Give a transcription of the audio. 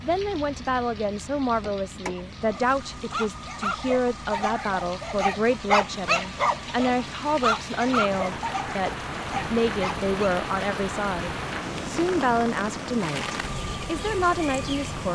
Then they went to battle again so marvelously that doubt it was to hear of that battle for the great bloodshedding, and their hauberks unnailed, that naked they were on every side. Soon Balin asked a knight, "Is there not a knight in this court